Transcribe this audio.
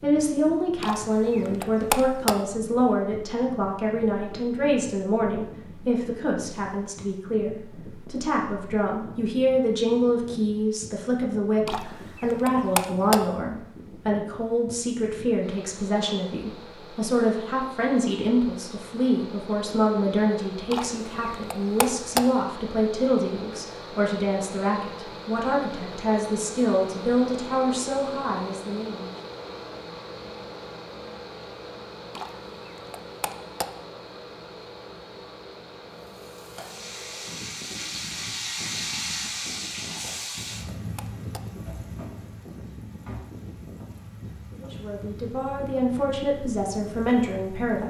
It is the only castle in England where the portcullis is lowered at 10 o'clock every night and raised in the morning, if the coast happens to be clear. To tap of drum, you hear the jingle of keys, the flick of the whip, and the rattle of the lawnmower, and a cold, secret fear takes possession of you, a sort of half-frenzied impulse to flee before smug modernity takes you captive and whisks you off to play tiddledywinks or to dance the racket. What architect has the skill to build a tower so high as the nave? Which were to bar the unfortunate possessor from entering paradise.